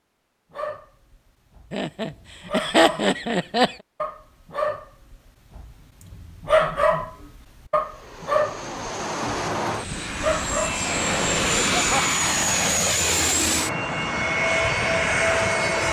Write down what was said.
(no speech)